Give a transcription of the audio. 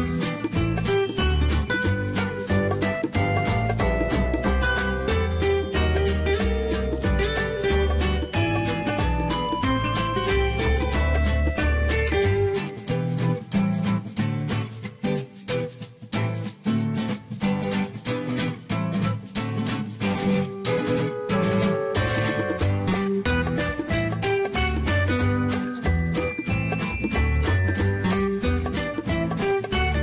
(no speech)